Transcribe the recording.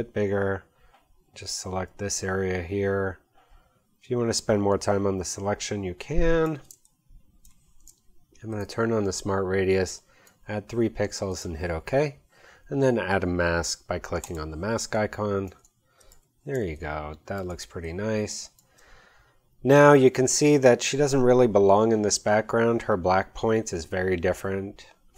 bit bigger. Just select this area here. If you want to spend more time on the selection, you can. I'm going to turn on the Smart Radius, add 3 pixels and hit OK. And then add a mask by clicking on the mask icon. There you go. That looks pretty nice. Now you can see that she doesn't really belong in this background. Her black point is very different